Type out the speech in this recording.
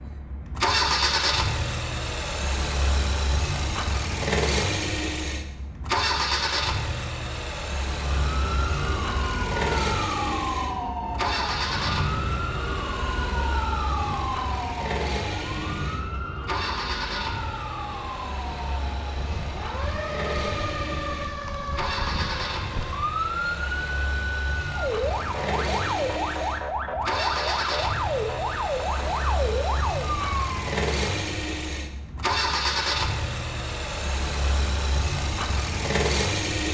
(no speech)